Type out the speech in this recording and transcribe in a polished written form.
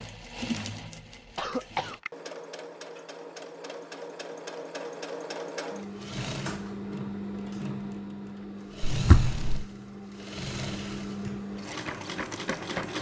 (no speech)